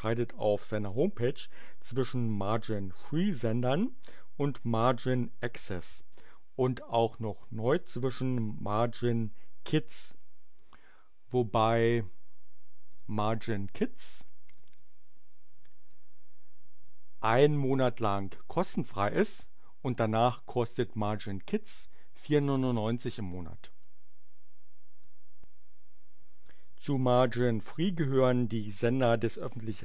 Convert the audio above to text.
unterscheidet auf seiner Homepage zwischen Margin-Free-Sendern und Margin-Access und auch noch neu zwischen Margin-Kits, wobei Margin-Kits 1 Monat lang kostenfrei ist und danach kostet Margin-Kits 4,99 im Monat. Zu Margin-Free gehören die Sender des öffentlich